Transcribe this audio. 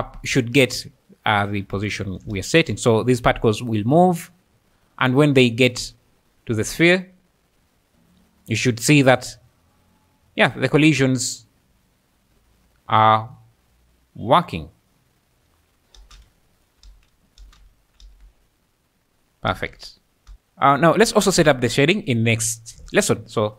should get the position we are setting. So these particles will move, and when they get to the sphere, you should see that, yeah, the collisions are working. Perfect. Now let's also set up the shading in next lesson. So